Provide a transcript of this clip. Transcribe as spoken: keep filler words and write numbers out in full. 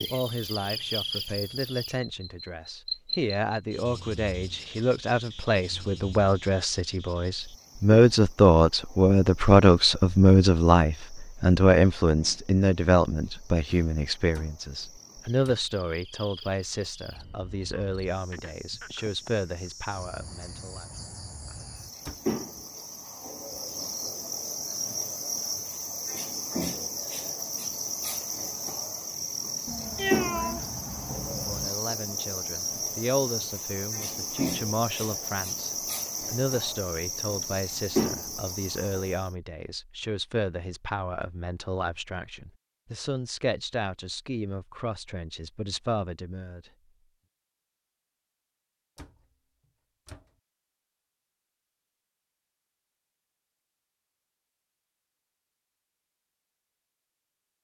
All his life, Joffre paid little attention to dress. Here, at the awkward age, he looked out of place with the well-dressed city boys. Modes of thought were the products of modes of life, and were influenced in their development by human experiences. Another story, told by his sister, of these early army days, shows further his power of mental life. Eleven children, the oldest of whom was the future Marshal of France. Another story, told by his sister, of these early army days, shows further his power of mental abstraction. The son sketched out a scheme of cross trenches, but his father demurred.